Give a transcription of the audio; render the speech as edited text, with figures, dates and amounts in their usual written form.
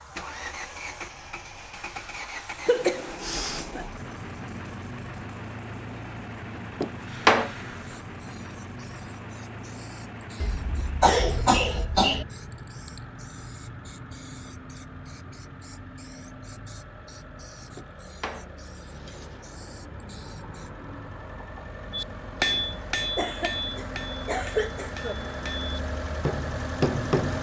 (no speech)